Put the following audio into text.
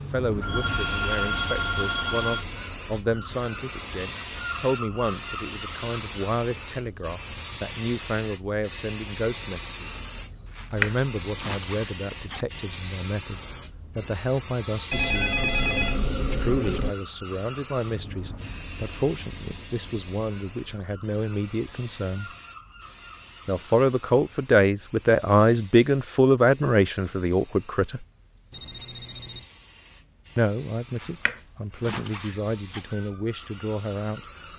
fellow with whiskers and wearing spectacles, one of them scientific gents, told me once that it was a kind of wireless telegraph, that newfangled way of sending ghost messages. I remembered what I had read about detectives and their methods, that the help I thus received was strange. Truly, I was surrounded by mysteries, but fortunately this was one with which I had no immediate concern. They'll follow the colt for days, with their eyes big and full of admiration for the awkward critter. No, I admit it, I'm pleasantly divided between a wish to draw her out